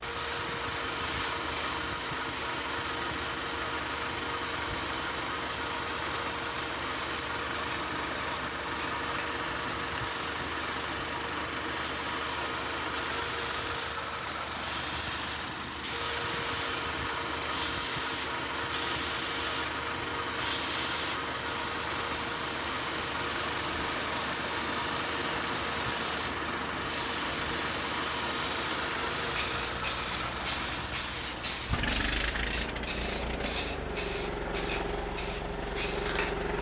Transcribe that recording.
(no speech)